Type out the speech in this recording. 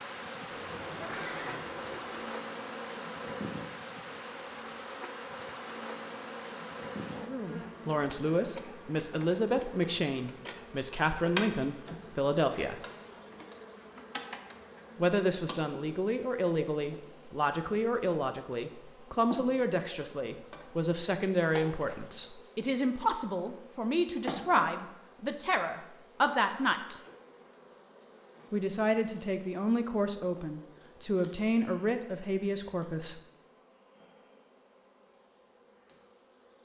Lawrence Lewis, Miss Elizabeth McShane, Miss Catherine Lincoln, Philadelphia. Whether this was done legally or illegally, logically or illogically, clumsily or dexterously, was of secondary importance. It is impossible for me to describe the terror of that night. We decided to take the only course open, to obtain a writ of habeas corpus.